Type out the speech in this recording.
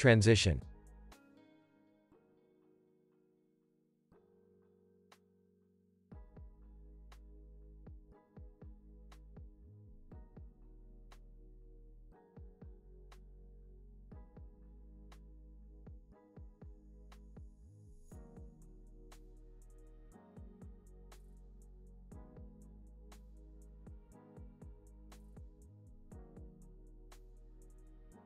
transition.